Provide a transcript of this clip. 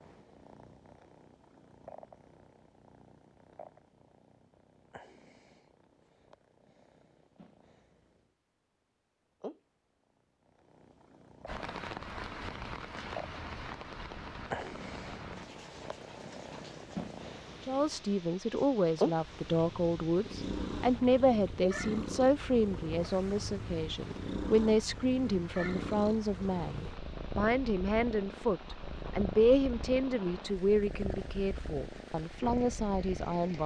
Charles Stevens had always loved the dark old woods, and never had they seemed so friendly as on this occasion, when they screened him from the frowns of man, bind him hand and foot, and bear him tenderly to where he can be cared for, and flung aside his iron bonds.